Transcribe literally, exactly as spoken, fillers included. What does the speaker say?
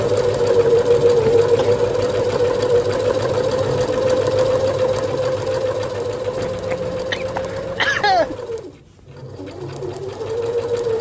(no speech)